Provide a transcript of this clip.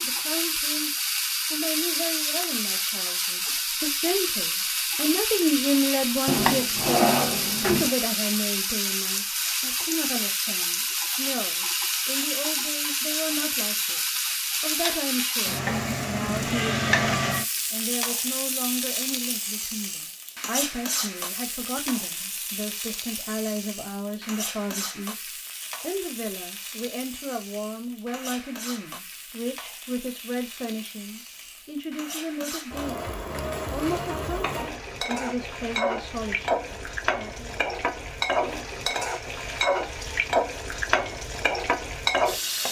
The quarantine will make me very well in my childhood. It's gentle, and nothing in him led one to express. Think of it as I may, Payama. I cannot understand. No, in the old days they were not like this. Of that I am sure. Now he is gone, and there was no longer any link between them. I personally had forgotten them, those distant allies of ours in the farthest east. In the villa, we enter a warm, well-lighted room, which, with its red furnishings, introduces a note of gaiety, almost a comfort, into this fragrant solitude.